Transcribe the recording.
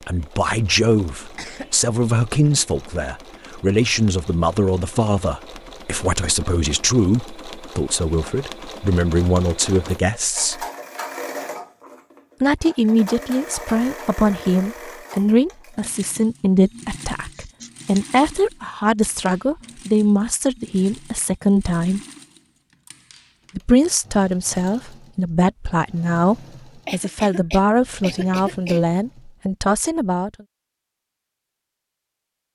And by Jove, several of her kinsfolk there, relations of the mother or the father, if what I suppose is true, thought Sir Wilfrid, remembering one or two of the guests. Natty immediately sprang upon him, and Ring assisted in the attack, and after a hard struggle, they mastered him a second time. The prince thought himself in a bad plight now, as he felt the barrel floating out from the land and tossing about.